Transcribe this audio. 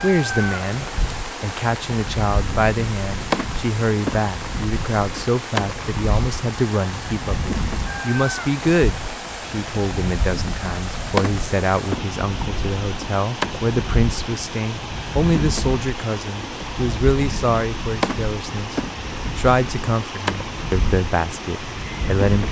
Where's the man?" And catching the child by the hand, she hurried back through the crowd so fast that he almost had to run to keep up with her. "You must be good," she told him a dozen times before he set out with his uncle to the hotel where the Prince was staying. Only the soldier cousin, who was really sorry for his carelessness, tried to comfort him with the basket and let him